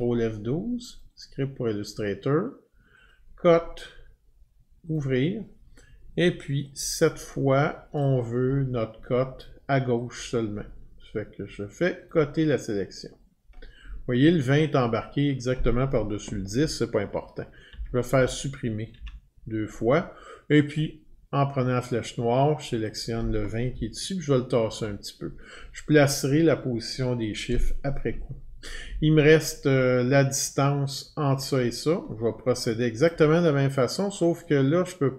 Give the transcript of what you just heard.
Ctrl F12, script pour Illustrator, cut, ouvrir, et puis cette fois, on veut notre cut à gauche seulement. Ça fait que je fais coter la sélection. Vous voyez, le 20 est embarqué exactement par-dessus le 10, c'est pas important. Je vais faire supprimer 2 fois, et puis en prenant la flèche noire, je sélectionne le 20 qui est dessus, puis je vais le tasser un petit peu. Je placerai la position des chiffres après coup. Il me reste la distance entre ça et ça. Je vais procéder exactement de la même façon, sauf que là, je ne peux